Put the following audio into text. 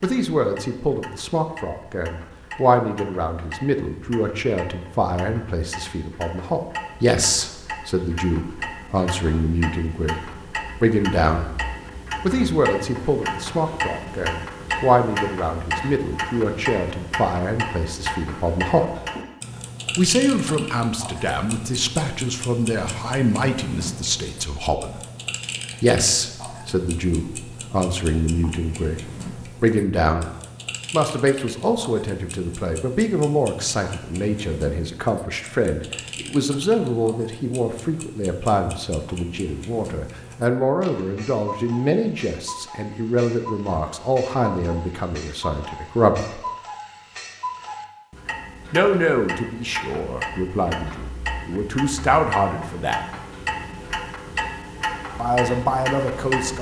With these words he pulled up the smock frock and, winding it round his middle, drew a chair to the fire and placed his feet upon the hob. "Yes," said the Jew, answering the mute inquiry. "Bring him down." With these words he pulled up the smock frock and, winding it round his middle, drew a chair to the fire and placed his feet upon the hob. "We sailed from Amsterdam with dispatches from their High Mightiness the States of Holland." "Yes," said the Jew, answering the mute inquiry. "Bring him down." Master Bates was also attentive to the play, but being of a more excitable nature than his accomplished friend, it was observable that he more frequently applied himself to the gin and water, and moreover indulged in many jests and irrelevant remarks, all highly unbecoming of scientific rubber. "No, to be sure," replied the Jew. "You were too stout-hearted for that. Miles and buy another coat